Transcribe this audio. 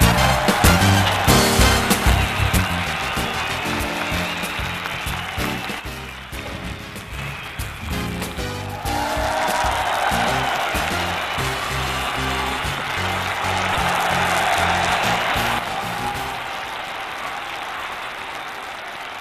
(no speech)